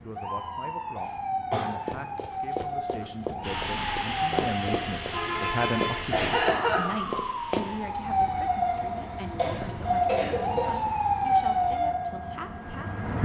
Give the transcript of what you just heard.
It was about 5 o'clock, and the hack came from the station to get them, and to my amazement, it had an occupant. Nice. And we are to have the Christmas tree, and we are so much older than you. You shall stay up till 9:30.